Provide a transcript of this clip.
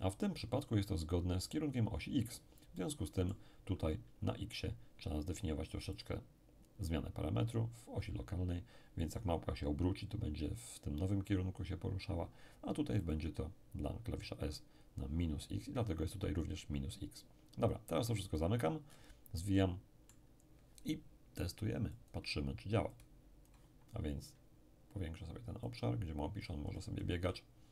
a w tym przypadku jest to zgodne z kierunkiem osi x. W związku z tym tutaj na x trzeba zdefiniować troszeczkę zmianę parametru w osi lokalnej, więc jak małpa się obróci, to będzie w tym nowym kierunku się poruszała, a tutaj będzie to dla klawisza S na -x i dlatego jest tutaj również -x. Dobra, teraz to wszystko zamykam, zwijam i testujemy, patrzymy, czy działa. A więc powiększę sobie ten obszar, gdzie małpiszon może sobie biegać.